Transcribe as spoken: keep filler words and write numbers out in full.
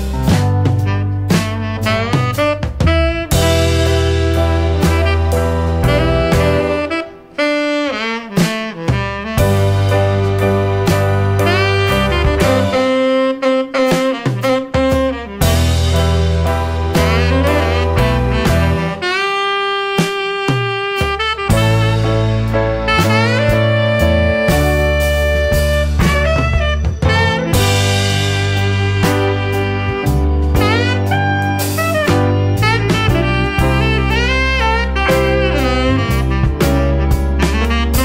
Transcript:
(no speech)